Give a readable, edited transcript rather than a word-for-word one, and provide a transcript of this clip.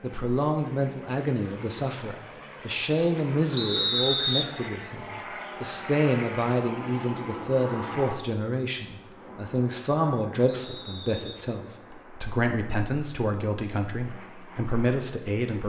the prolonged mental agony of the sufferer, the shame and misery of all connected with him, the stain abiding even to the 3rd and 4th generation, are things far more dreadful than death itself. To grant repentance to our guilty country, and permit us to aid and